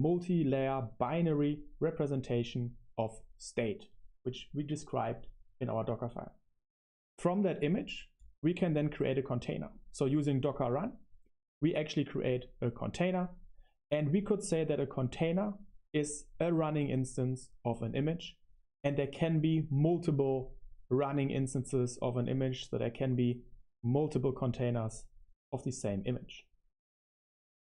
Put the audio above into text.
multi-layer binary representation of state, which we described in our Docker file. From that image, we can then create a container. So using Docker run, we actually create a container, and we could say that a container is a running instance of an image, and there can be multiple running instances of an image, so there can be multiple containers of the same image.